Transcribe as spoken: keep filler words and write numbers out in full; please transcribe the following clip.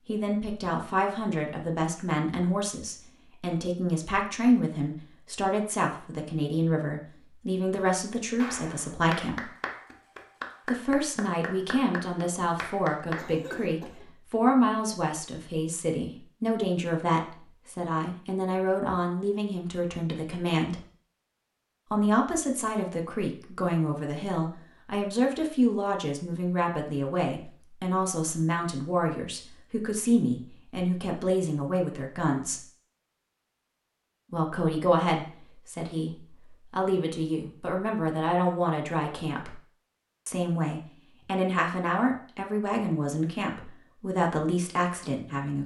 He then picked out five hundred of the best men and horses, and taking his pack train with him, started south for the Canadian River, leaving the rest of the troops at the supply camp. The first night we camped on the South Fork of Big Creek, four miles west of Hays City. "No danger of that," said I, and then I rode on, leaving him to return to the command. On the opposite side of the creek, going over the hill, I observed a few lodges moving rapidly away, and also some mounted warriors, who could see me, and who kept blazing away with their guns. "Well, Cody, go ahead," said he. "I'll leave it to you, but remember that I don't want a dry camp." Same way, and in half an hour, every wagon was in camp, without the least accident having occurred.